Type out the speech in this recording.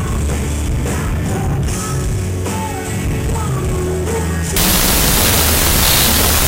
(no speech)